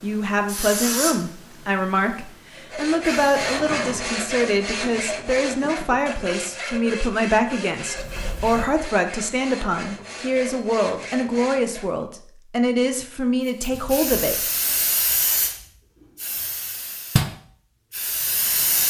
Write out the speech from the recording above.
"You have a pleasant room," I remark, and look about a little disconcerted because there is no fireplace for me to put my back against, or hearthrug to stand upon. Here is a world, and a glorious world, and it is for me to take hold of it.